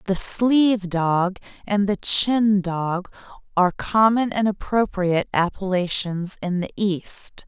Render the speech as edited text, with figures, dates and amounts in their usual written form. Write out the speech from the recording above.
The sleeve dog and the chin dog are common and appropriate appellations in the East.